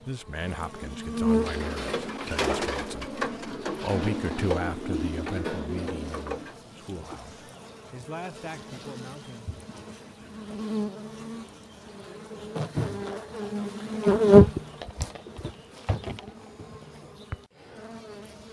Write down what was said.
This man Hopkins gets on my nerves, Douglas Manson. A week or two after the eventful meeting in the schoolhouse. His last act before mounting.